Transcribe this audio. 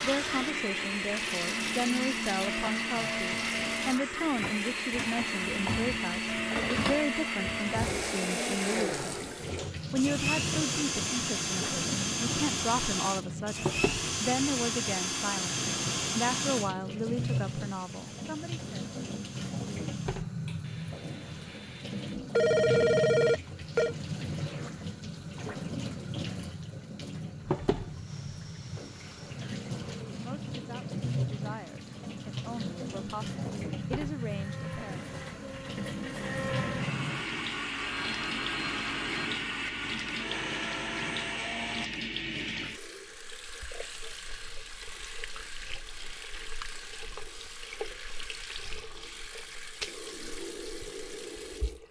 Their conversation, therefore, generally fell upon Salisbury, and the tone in which he was mentioned in the Great House was very different from that assumed in Lily's case. When you have had so deep an interest in a person, you can't drop him all of a sudden. Then there was again silence, and after a while Lily took up her novel. Somebody said... Most of his outfits were desired, if only it were possible. It is arranged affair.